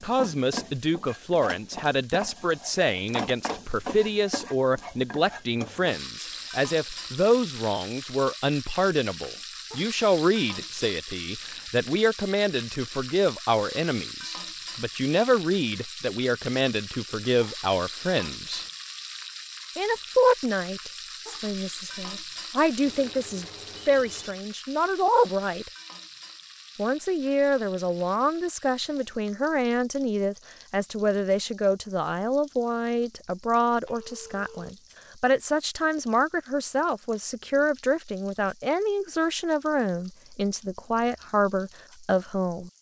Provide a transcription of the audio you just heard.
Cosmus, Duke of Florence, had a desperate saying against perfidious or neglecting friends, as if those wrongs were unpardonable. "You shall read," saith he, "that we are commanded to forgive our enemies, but you never read that we are commanded to forgive our friends." "In a fortnight!" exclaimed Mrs. Hare. "I do think this is very strange, not at all right." Once a year there was a long discussion between her aunt and Edith as to whether they should go to the Isle of Wight, abroad, or to Scotland. But at such times Margaret herself was secure of drifting, without any exertion of her own, into the quiet harbor of home.